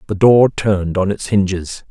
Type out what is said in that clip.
The door turned on its hinges.